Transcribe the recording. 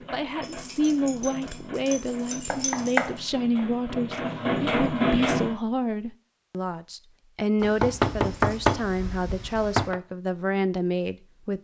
If I hadn't seen the white way the light in the lake of shining waters, it wouldn't be so hard." Lodged, and noticed for the first time how the trellis work of the veranda made, with